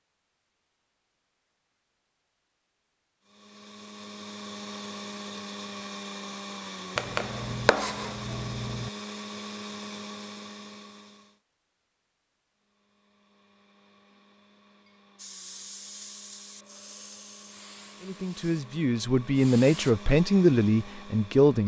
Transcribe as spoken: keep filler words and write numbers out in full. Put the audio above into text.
Anything to his views would be in the nature of painting the lily and gilding